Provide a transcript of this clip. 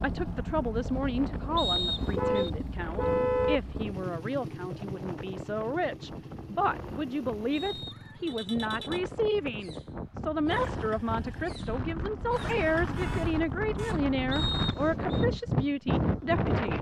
I took the trouble this morning to call on the pretended count. If he were a real count, he wouldn't be so rich. But, would you believe it? He was not receiving. So the master of Monte Cristo gives himself airs befitting a great millionaire or a capricious beauty, deputy.